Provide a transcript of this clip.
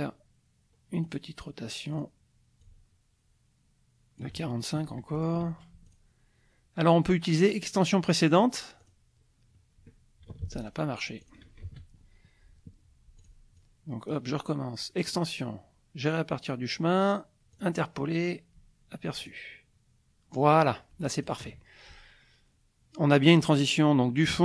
une petite rotation de 45 encore. Alors on peut utiliser extension précédente. Ça n'a pas marché. Donc hop, je recommence. Extension, gérer à partir du chemin, interpoler, aperçu. Voilà, là c'est parfait. On a bien une transition donc du fond